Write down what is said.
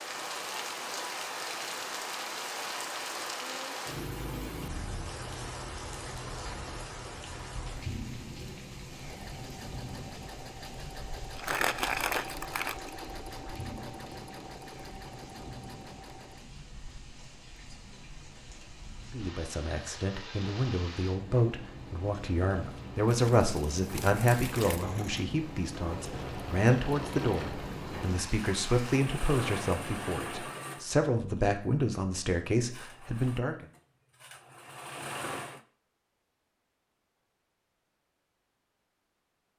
By some accident, in the window of the old boat, and walked to Yarmouth. There was a rustle as if the unhappy girl on whom she heaped these taunts ran towards the door, and the speaker swiftly interposed herself before it. Several of the back windows on the staircase had been darkened.